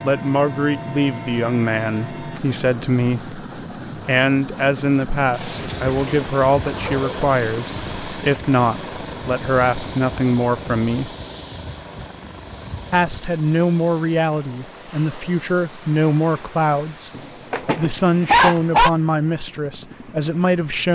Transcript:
"Let Marguerite leave the young man," he said to me, "and, as in the past, I will give her all that she requires. If not, let her ask nothing more from me." The past had no more reality, and the future no more clouds. The sun shone upon my mistress as it might have shone